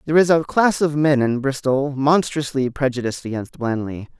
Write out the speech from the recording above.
There is a class of men in Bristol monstrously prejudiced against Blanley.